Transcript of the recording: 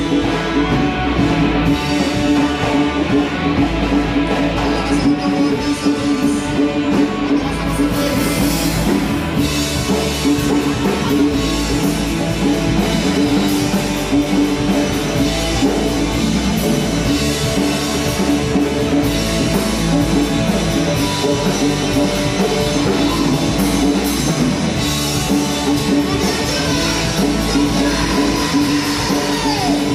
(no speech)